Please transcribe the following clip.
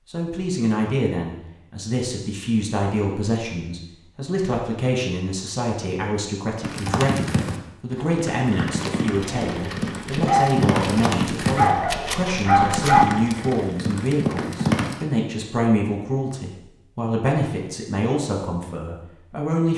So pleasing an idea then, as this of diffused ideal possessions, has little application in the society aristocratic and correct, for the greater eminence the few attain, the less able are the many to follow. Questions are simply new forms and vehicles for nature's primeval cruelty, while the benefits it may also confer are only